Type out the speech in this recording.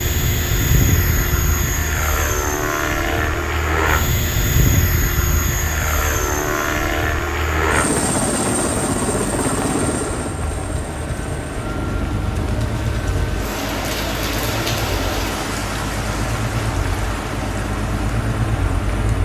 (no speech)